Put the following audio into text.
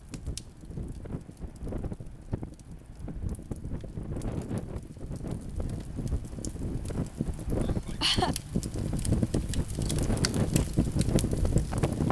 (no speech)